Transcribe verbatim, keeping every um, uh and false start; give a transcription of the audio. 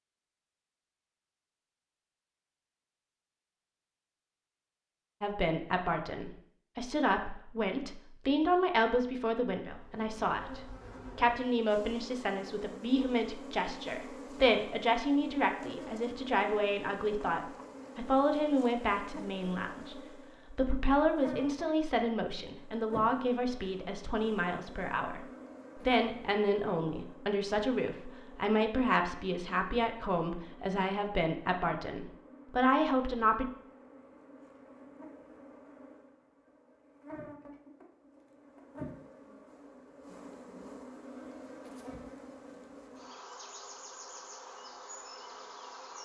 Have been at Barton. I stood up, went, leaned on my elbows before the window, and I saw it. Captain Nemo finished his sentence with a vehement gesture. Then, addressing me directly, as if to drive away an ugly thought, I followed him and went back to the main lounge. The propeller was instantly set in motion, and the log gave our speed as twenty miles per hour. Then, and then only, under such a roof, I might perhaps be as happy at Combe as I have been at Barton. But I hoped an opportunity